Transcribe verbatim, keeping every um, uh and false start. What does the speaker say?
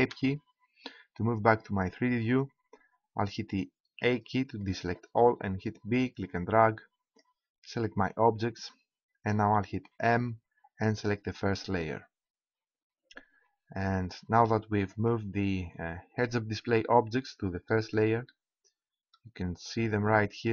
key. To move back to my three D view, I'll hit the A key to deselect all and hit B, click and drag, select my objects, and now I'll hit M and select the first layer. And now that we've moved the uh, heads-up display objects to the first layer, you can see them right here.